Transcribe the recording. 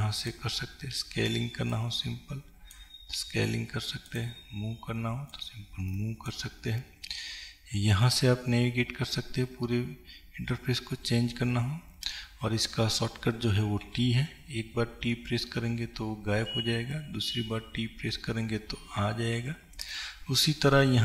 यहाँ से कर सकते हैं। स्केलिंग करना हो सिंपल स्केलिंग कर सकते हैं, मूव करना हो तो सिंपल मूव कर सकते हैं। यहाँ से आप नेविगेट कर सकते हैं, पूरे इंटरफेस को चेंज करना हो। और इसका शॉर्टकट जो है वो T है। एक बार T प्रेस करेंगे तो गायब हो जाएगा, दूसरी बार T प्रेस करेंगे तो आ जाएगा। उसी तरह यहाँ